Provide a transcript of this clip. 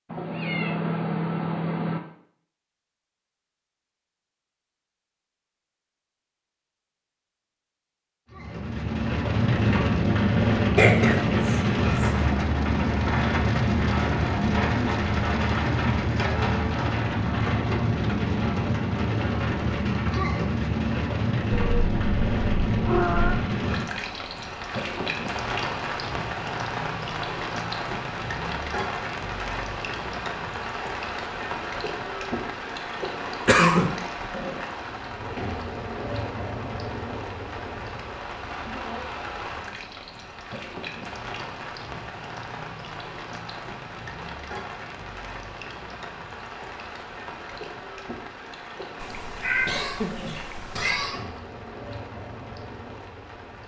(no speech)